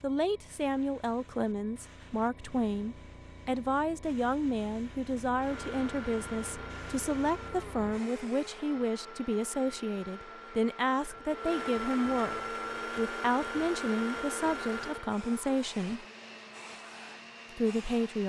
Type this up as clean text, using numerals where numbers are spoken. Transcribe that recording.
The late Samuel L. Clemens, Mark Twain, advised a young man who desired to enter business to select the firm with which he wished to be associated, then ask that they give him work, without mentioning the subject of compensation. Through the Patriarch.